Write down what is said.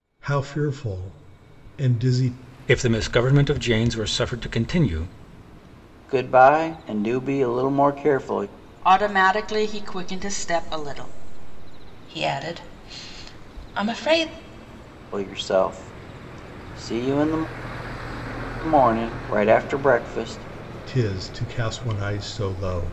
How fearful and dizzy. If the misgovernment of Janes were suffered to continue. Goodbye, and do be a little more careful. Automatically he quickened his step a little. He added, I'm afraid. Yourself. See you in the morning, right after breakfast. 'Tis to cast one eye so low.